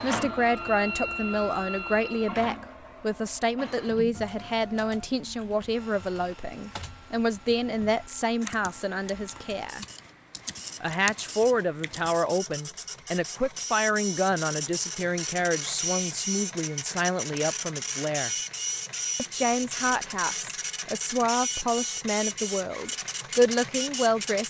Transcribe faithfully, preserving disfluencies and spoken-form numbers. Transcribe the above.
Mister Gradgrind took the mill owner greatly aback with the statement that Louisa had had no intention whatever of eloping, and was then in that same house and under his care. A hatch forward of the tower opened, and a quick-firing gun on a disappearing carriage swung smoothly and silently up from its lair. James Harthouse, a suave, polished man of the world, good-looking, well-dressed,